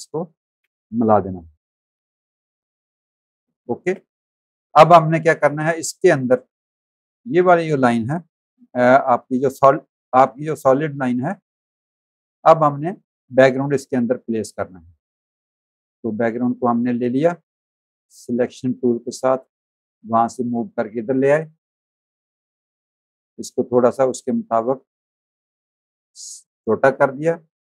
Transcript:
इसको मिला देना। ओके, अब हमने क्या करना है, इसके अंदर ये वाली जो लाइन है आपकी जो सॉलिड लाइन है, अब हमने बैकग्राउंड इसके अंदर प्लेस करना है। तो बैकग्राउंड को हमने ले लिया, सिलेक्शन टूल के साथ वहां से मूव करके इधर ले आए, इसको थोड़ा सा उसके मुताबिक छोटा कर दिया,